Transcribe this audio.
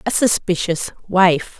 a suspicious wife.